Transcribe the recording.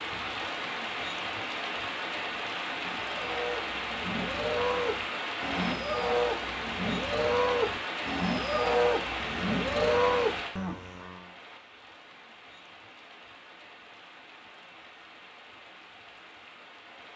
(no speech)